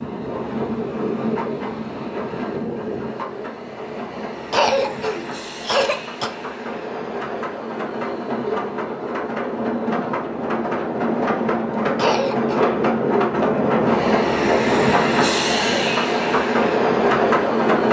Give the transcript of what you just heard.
(no speech)